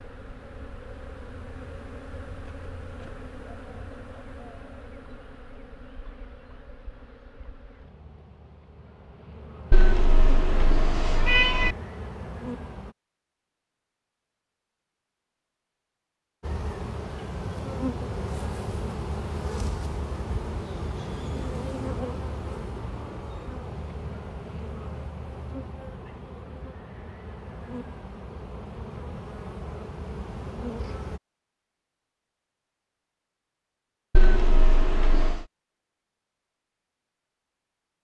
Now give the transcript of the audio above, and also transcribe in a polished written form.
(no speech)